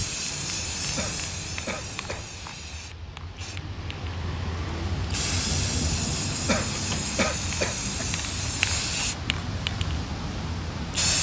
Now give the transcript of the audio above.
(no speech)